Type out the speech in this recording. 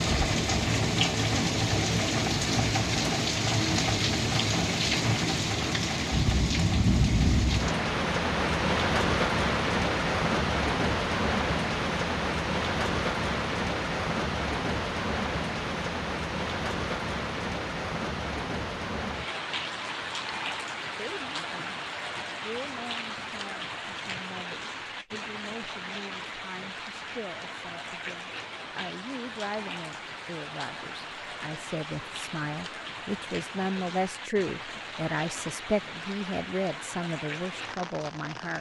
Are you driving it, Bill Rogers? I said with a smile, which was none the less true that I suspect he had read some of the worst trouble of my heart.